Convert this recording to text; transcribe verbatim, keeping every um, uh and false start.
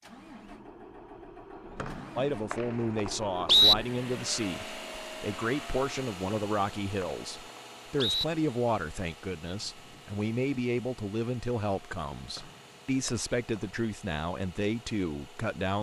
Light of a full moon they saw, sliding into the sea, a great portion of one of the rocky hills. There is plenty of water, thank goodness, and we may be able to live until help comes. He suspected the truth now, and they, too, cut down